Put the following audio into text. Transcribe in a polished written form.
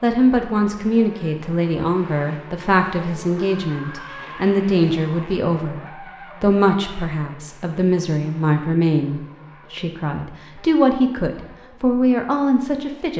Let him but once communicate to Lady Ongar the fact of his engagement, and the danger would be over, though much, perhaps, of the misery might remain. "Do what he could, for we are all in such a fidget!"